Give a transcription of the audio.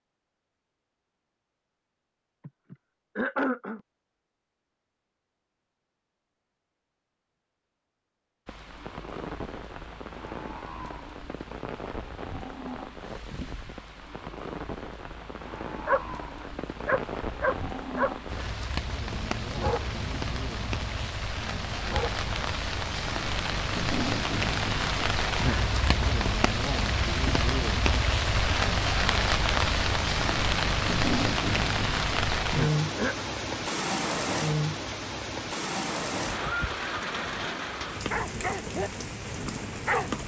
(no speech)